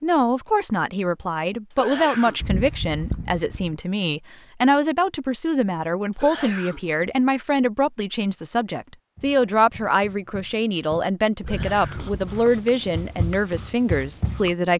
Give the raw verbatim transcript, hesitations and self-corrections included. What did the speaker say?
"No, of course not," he replied, but without much conviction, as it seemed to me, and I was about to pursue the matter when Polton reappeared and my friend abruptly changed the subject. Theo dropped her ivory crochet needle and bent to pick it up, with a blurred vision and nervous fingers. That I